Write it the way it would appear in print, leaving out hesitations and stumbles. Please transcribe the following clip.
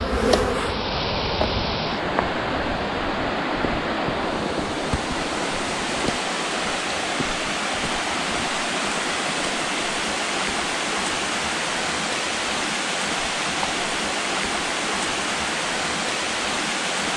(no speech)